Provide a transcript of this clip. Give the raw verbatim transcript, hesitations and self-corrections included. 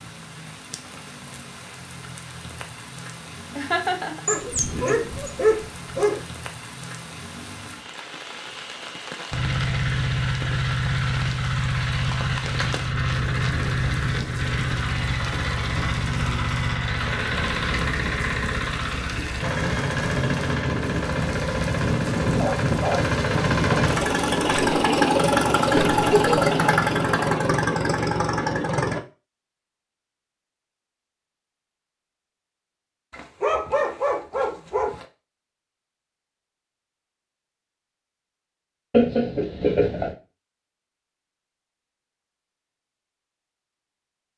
(no speech)